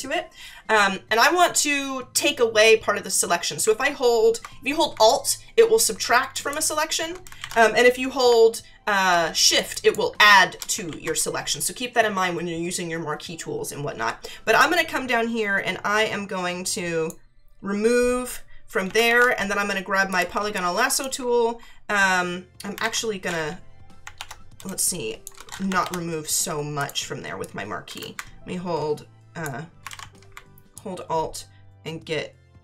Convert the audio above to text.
to it. And I want to take away part of the selection. So if you hold Alt, it will subtract from a selection. And if you hold Shift, it will add to your selection. So keep that in mind when you're using your marquee tools and whatnot. But I'm going to come down here and I am going to remove from there, and then I'm going to grab my polygonal lasso tool. I'm actually going to, let's see, not remove so much from there with my marquee. Let me hold Alt and get